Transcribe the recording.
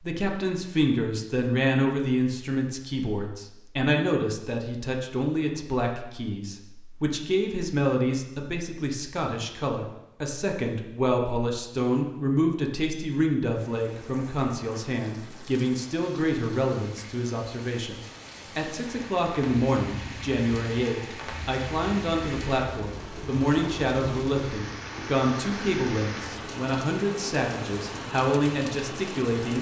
The Captain's fingers then ran over the instrument's keyboards, and I noticed that he touched only its black keys, which gave his melodies a basically Scottish color. A second well polished stone removed a tasty ringdove leg from Conseil's hand, giving still greater relevance to his observation. At 6 o'clock in the morning, January 8th, I climbed onto the platform. The morning shadows were lifting. Gone 2 cable lengths, when 100 savages, howling and gesticulating